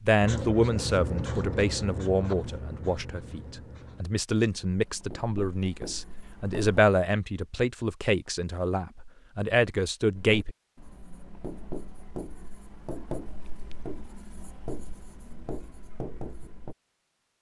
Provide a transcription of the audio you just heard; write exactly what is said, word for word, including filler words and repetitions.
Then the woman servant brought a basin of warm water and washed her feet, and Mister Linton mixed the tumbler of negus, and Isabella emptied a plateful of cakes into her lap, and Edgar stood gaping.